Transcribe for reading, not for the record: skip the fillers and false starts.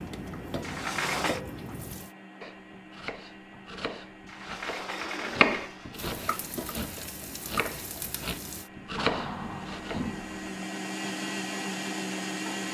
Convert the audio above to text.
(no speech)